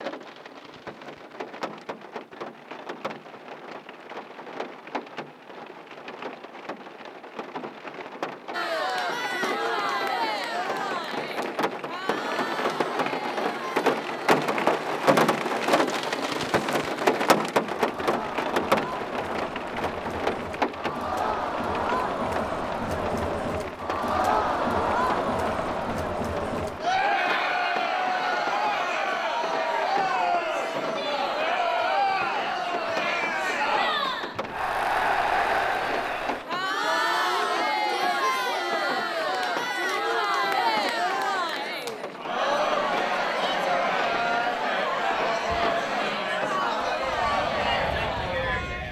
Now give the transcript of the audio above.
(no speech)